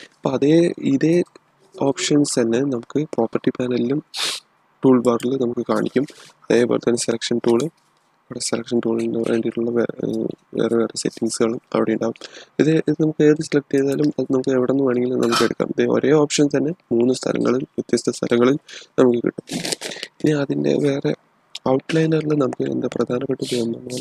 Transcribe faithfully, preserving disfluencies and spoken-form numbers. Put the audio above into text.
അപ്പോൾ അതേ ഇതേ ഓപ്ഷൻസ് തന്നെ നമുക്ക് പ്രോപ്പർട്ടി പാനലിലും ടൂൾ ബാറിൽ നമുക്ക് കാണിക്കും. അതേപോലെ തന്നെ സെലക്ഷൻ ടൂള്, അവിടെ സെലക്ഷൻ ടൂളിന് വേണ്ടിയിട്ടുള്ള വേറെ വേറെ സെറ്റിങ്സുകളും അവിടെ ഉണ്ടാകും. ഇത് ഇത് നമുക്ക് ഏത് സെലക്ട് ചെയ്താലും അത് നമുക്ക് എവിടെ നിന്ന് വേണമെങ്കിലും നമുക്ക് എടുക്കാം. ഇത് ഒരേ ഓപ്ഷൻ തന്നെ മൂന്ന് സ്ഥലങ്ങളിൽ വ്യത്യസ്ത സ്ഥലങ്ങളിൽ നമുക്ക് കിട്ടും. ഇനി അതിൻ്റെ വേറെ ഔട്ട്ലൈനറിൽ നമുക്ക് എന്താ പ്രധാനപ്പെട്ട ഉപയോഗം